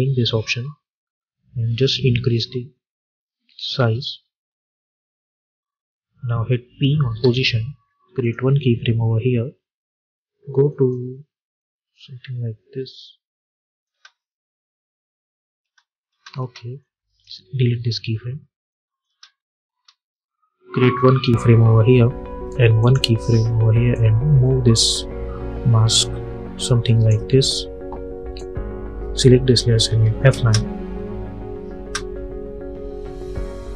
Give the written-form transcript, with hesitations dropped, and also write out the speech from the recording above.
in this option and just increase the size. Now hit P on position, create one keyframe over here, go to something like this. Okay, delete this keyframe, create one keyframe over here and one keyframe over here and move this mask something like this. Select this layer and hit F9.